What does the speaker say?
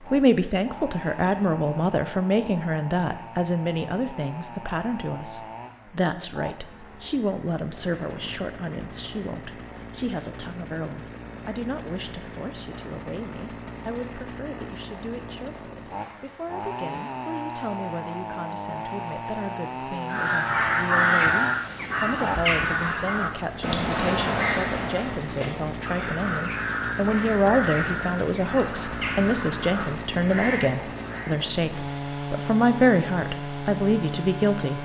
We may be thankful to her admirable mother for making her in that, as in many other things, a pattern to us." "That's right. She won't let 'em serve her with short onions, she won't. She has a tongue of her own." "I do not wish to force you to obey me. I would prefer that you should do it cheerfully. Before I begin, will you tell me whether you condescend to admit that our good Queen is a real lady? Some of the fellows have been sending Ketch an invitation to sup at Jenkinson's off Tripe and Onions, and when he arrived there he found it was a hoax, and Mrs. Jenkins turned him out again, for their sake. But from my very heart, I believe you to be guilty.